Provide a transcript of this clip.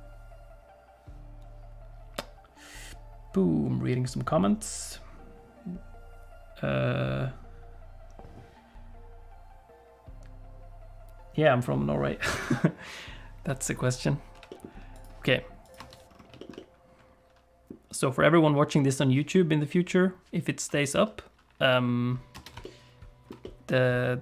Boom, reading some comments. Yeah, I'm from Norway. That's the question. Okay. So for everyone watching this on YouTube in the future, if it stays up, the